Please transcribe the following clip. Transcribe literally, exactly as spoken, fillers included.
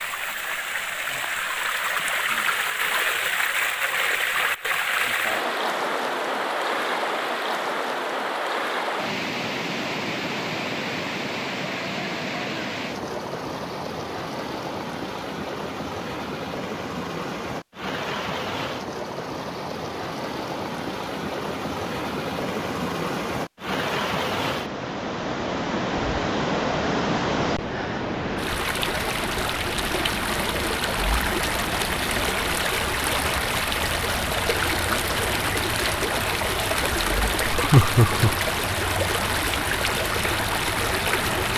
(no speech)